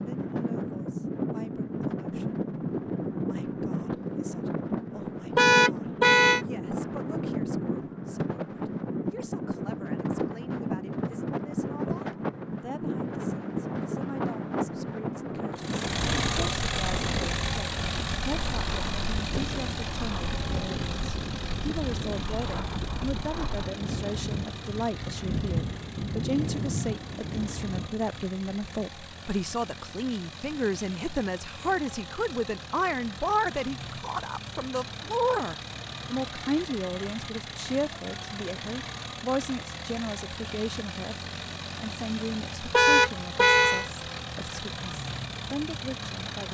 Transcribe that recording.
Then below us, vibrant pollution. My God, I said. Oh my God. Yes, but look here, Squirrel, said Robert. If you're so clever at explaining about invisibleness and all that. There behind the scenes, in the semi-darkness of screens and curtains, a poster girl was being filmed. Ned Cartwright made an enthusiastic tumult for the audience. People were still applauding, and with double their demonstration of delight as she appeared. But Jane took a seat at the instrument without giving them a thought. But he saw the clinging fingers and hit them as hard as he could with an iron bar that he caught up from the floor. A more kindly audience would have cheered for it to be echoed, voicing its generous appreciation of her effort, and sanguine expectation of her success, of sweetness. Then Dick Richmond felt